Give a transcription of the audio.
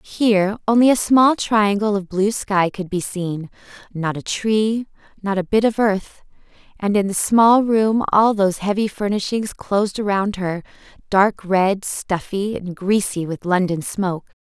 Here, only a small triangle of blue sky could be seen, not a tree, not a bit of earth. And in the small room, all those heavy furnishings closed around her, dark red, stuffy, and greasy with London smoke.